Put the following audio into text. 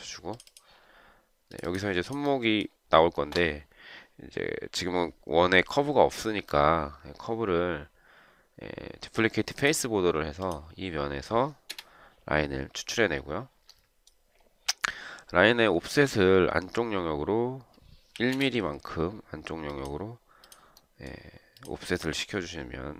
주고, 네, 여기서 이제 손목이 나올 건데, 이제 지금은 원에 커브가 없으니까 커브를 디플리케이트 페이스 보더를 해서 이 면에서 라인을 추출해 내고요. 라인의 옵셋을 안쪽 영역으로 1mm만큼 안쪽 영역으로 옵셋을 시켜주시면